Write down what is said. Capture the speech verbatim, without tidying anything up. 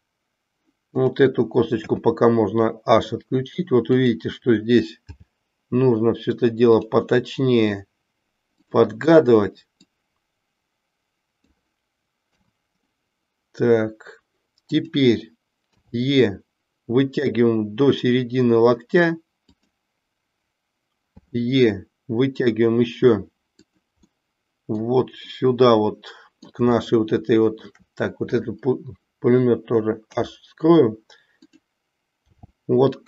Вот эту косточку пока можно аж отключить. Вот увидите, что здесь нужно все это дело поточнее подгадывать. Так, теперь Е вытягиваем до середины локтя. Е вытягиваем еще вот сюда вот к нашей вот этой вот. Так, вот этот пулемет тоже аж скроем. Вот